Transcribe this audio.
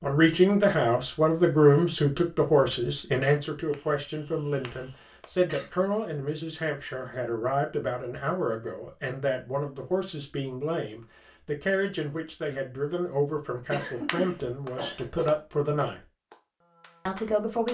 On reaching the house, one of the grooms who took the horses, in answer to a question from Linton, said that Colonel and Mrs. Hampshire had arrived about an hour ago, and that, one of the horses being lame, the carriage in which they had driven over from Castle Frampton was to put up for the night. Now to go before we